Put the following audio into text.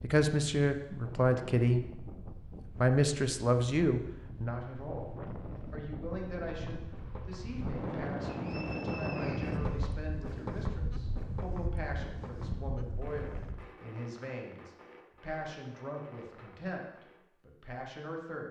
Because, monsieur, replied Kitty, my mistress loves you not at all. Are you willing that I should this evening pass the time I generally spend with your mistress? Total passion for this woman boiling in his veins, passion drunk with contempt, but passion or thirst